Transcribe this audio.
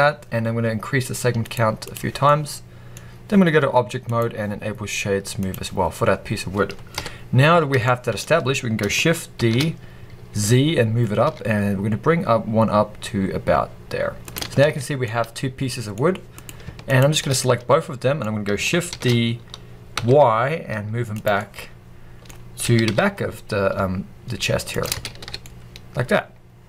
that, and I'm going to increase the segment count a few times. Then I'm going to go to object mode and enable shade smooth as well for that piece of wood. Now that we have that established, we can go Shift D, Z and move it up, and we're going to bring one up to about there. So now you can see we have two pieces of wood, and I'm just going to select both of them, and I'm going to go Shift D, Y and move them back to the back of the chest here, like that.